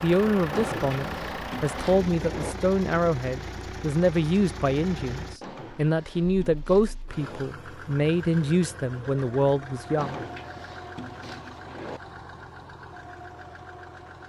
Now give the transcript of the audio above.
The owner of this bonnet has told me that the stone arrowhead was never used by Indians, in that he knew that ghost people made and used them when the world was young.